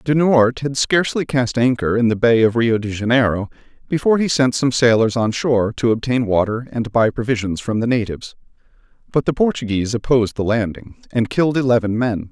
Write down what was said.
De Noort had scarcely cast anchor in the Bay of Rio de Janeiro before he sent some sailors on shore to obtain water and buy provisions from the natives. But the Portuguese opposed the landing and killed 11 men,